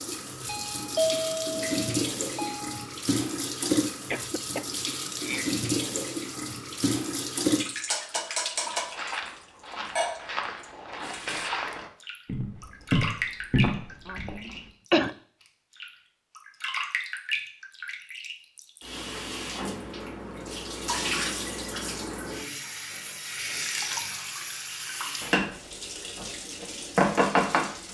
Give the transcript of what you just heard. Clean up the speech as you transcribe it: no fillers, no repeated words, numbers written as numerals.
(no speech)